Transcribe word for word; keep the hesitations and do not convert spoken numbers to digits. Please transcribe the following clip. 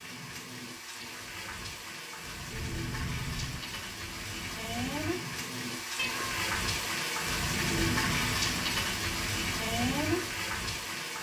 (no speech)